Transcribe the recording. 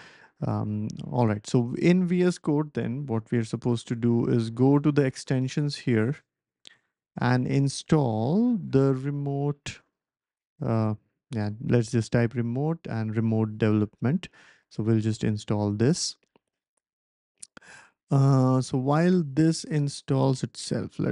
All right, so in VS Code, then what we're supposed to do is go to the extensions here and install the remote. Let's just type remote and remote development. So we'll just install this. So while this installs itself,